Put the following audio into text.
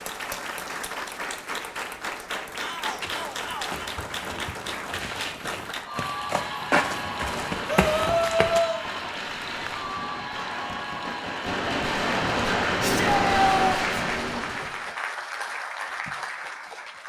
(no speech)